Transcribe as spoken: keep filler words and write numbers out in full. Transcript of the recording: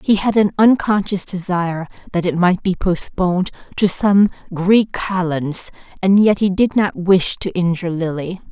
He had an unconscious desire that it might be postponed to some Greek kalends, and yet he did not wish to injure Lily.